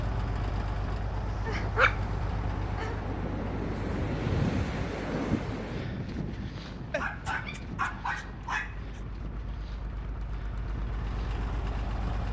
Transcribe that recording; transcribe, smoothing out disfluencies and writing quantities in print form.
(no speech)